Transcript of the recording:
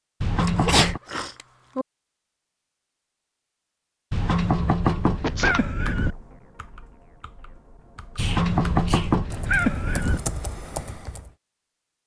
(no speech)